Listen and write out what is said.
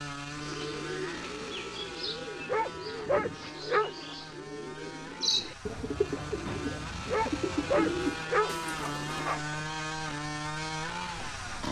(no speech)